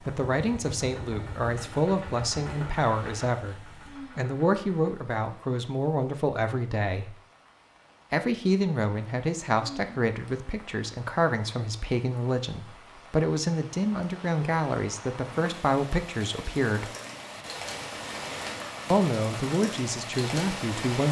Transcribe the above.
But the writings of St. Luke are as full of blessing and power as ever, and the war he wrote about grows more wonderful every day. Every heathen Roman had his house decorated with pictures and carvings from his pagan religion, but it was in the dim underground galleries that the first Bible pictures appeared. Well known, the Lord Jesus chose Matthew to